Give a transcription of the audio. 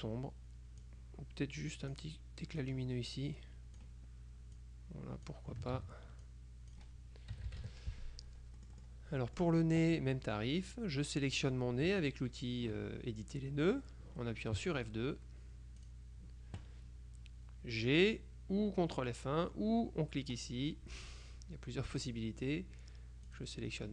sombre. Ou peut-être juste un petit éclat lumineux ici. Voilà, pourquoi pas. Alors pour le nez, même tarif. Je sélectionne mon nez avec l'outil éditer les nœuds en appuyant sur F2. G ou CTRL F1 ou on clique ici. Il y a plusieurs possibilités. Je sélectionne